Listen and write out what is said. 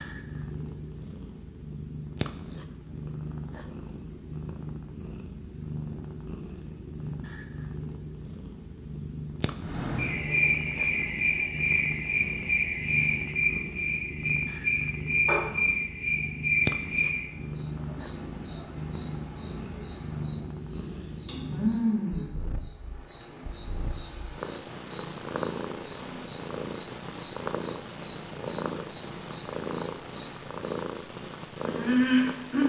(no speech)